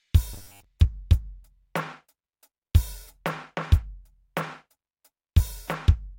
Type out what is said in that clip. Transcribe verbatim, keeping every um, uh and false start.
(no speech)